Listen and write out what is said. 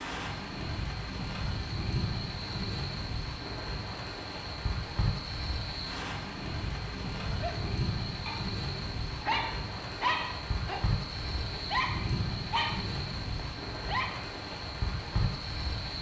(no speech)